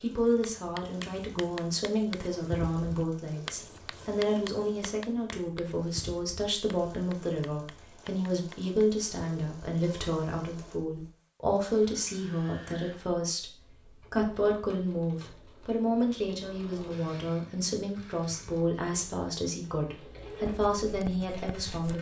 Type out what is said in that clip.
He pulled this hard and tried to go on swimming with his other arm and both legs. And then it was only a second or two before his toes touched the bottom of the river, and he was able to stand up and lift her out of the pool. Awful to see her that at first Cuthbert couldn't move, but a moment later he was in the water and swimming across the pool as fast as he could, and faster than he had ever swum before.